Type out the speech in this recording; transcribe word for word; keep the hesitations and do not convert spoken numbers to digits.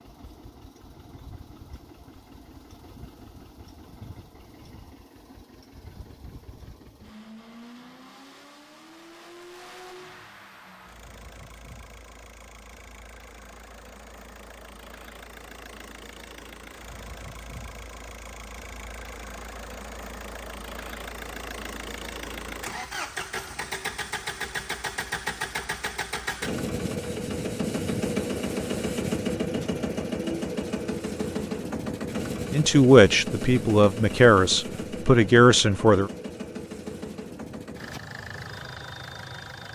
Into which the people of Machaerus put a garrison for their